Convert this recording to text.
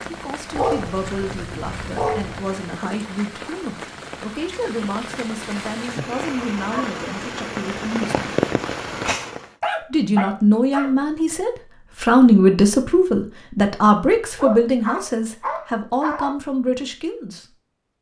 He constantly bubbled with laughter and was in a high-wit humor. Occasional remarks from his companion causing him now and again to chuckle with amusement. "Did you not know, young man," he said, frowning with disapproval, "that our bricks for building houses have all come from British guilds?"